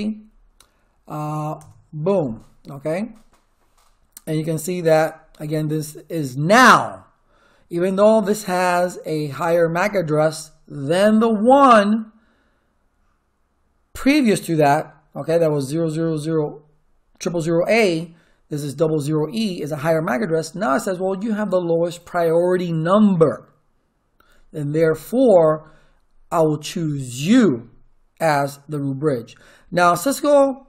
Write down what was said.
boom, okay? And you can see that, again, this is now, even though this has a higher MAC address than the one previous to that, okay, that was 00000A, this is 00E, is a higher MAC address. Now it says, well, you have the lowest priority number, and therefore I will choose you as the root bridge. Now Cisco